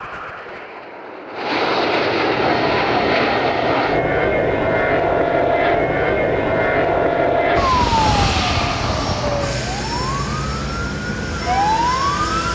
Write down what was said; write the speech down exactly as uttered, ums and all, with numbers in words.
(no speech)